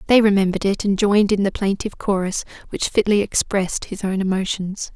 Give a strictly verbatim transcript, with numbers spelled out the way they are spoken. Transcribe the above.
They remembered it and joined in the plaintive chorus, which fitly expressed his own emotions.